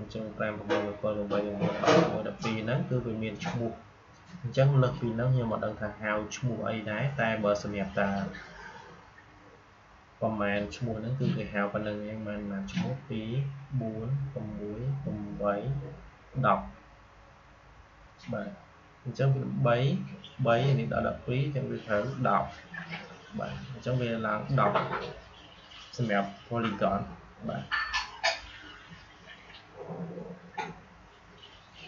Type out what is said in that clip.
trong gram của một bài đập phi nó cứ về miền trung bộ chắc lực phi nó như một đằng thằng hào trung bộ ấy đá ta bờ sầm nhạt ta còn mà trung bộ nó cứ về hào và lần em mà là trung bộ tí 4 cùng muối cùng bảy đọc bài trong việc bấy thì đã đọc phí trong việc thử đọc bài trong việc là đọc xem đẹp polygon bài